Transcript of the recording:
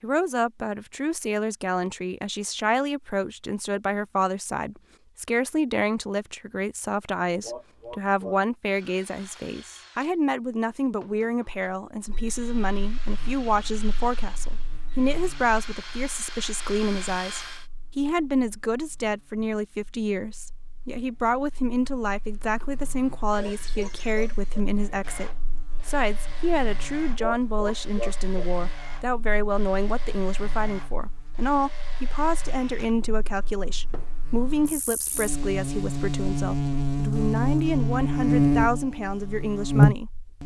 He rose up out of true sailor's gallantry as she shyly approached and stood by her father's side, scarcely daring to lift her great soft eyes to have one fair gaze at his face. I had met with nothing but wearing apparel and some pieces of money and a few watches in the forecastle. He knit his brows with a fierce suspicious gleam in his eyes. He had been as good as dead for nearly 50 years, yet he brought with him into life exactly the same qualities he had carried with him in his exit. Besides, he had a true John Bullish interest in the war, without very well knowing what the English were fighting for. In all, he paused to enter into a calculation, moving his lips briskly as he whispered to himself, "Between 90 and 100,000 pounds of your English money."